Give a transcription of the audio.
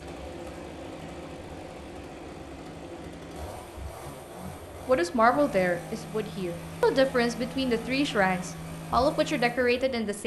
What is marble there is wood here. The difference between the 3 shrines, all of which are decorated in the same